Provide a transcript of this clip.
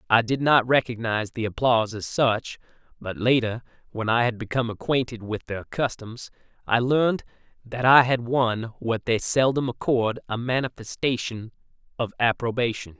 I did not recognize the applause as such, but later, when I had become acquainted with their customs, I learned that I had won what they seldom accord a manifestation of approbation.